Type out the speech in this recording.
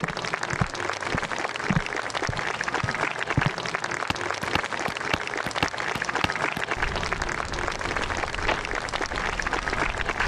(no speech)